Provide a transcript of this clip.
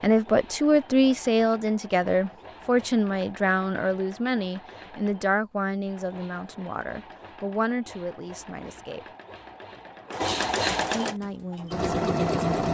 and if but 2 or 3 sailed in together, fortune might drown or lose many in the dark windings of the mountain water, but 1 or 2 at least might escape. A faint night wind whispered